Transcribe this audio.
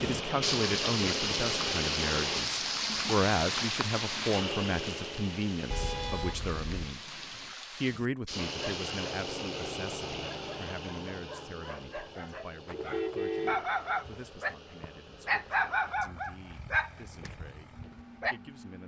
it is calculated only for the best kind of marriages, whereas we should have a form for matches of convenience, of which there are many. He agreed with me that there was no absolute necessity for having the marriage ceremony performed by a regular clergyman, for this was not commanded in Scripture. Indeed, this intrigue, it gives men